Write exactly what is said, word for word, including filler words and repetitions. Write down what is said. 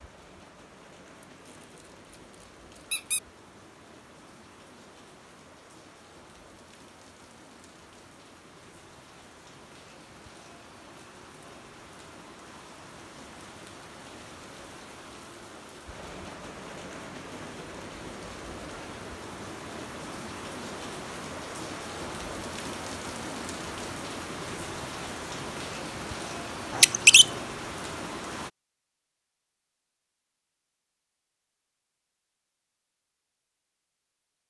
(no speech)